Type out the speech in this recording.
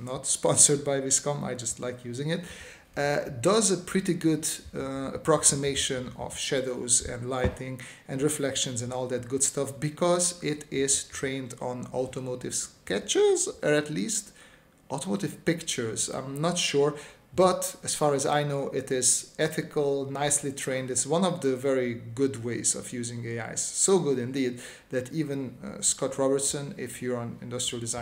not sponsored by Viscom, I just like using it, does a pretty good approximation of shadows and lighting and reflections and all that good stuff, because it is trained on automotive sketches, or at least automotive pictures. I'm not sure, but as far as I know, it is ethical, nicely trained. It's one of the very good ways of using AI. So good indeed that even Scott Robertson, if you're on industrial design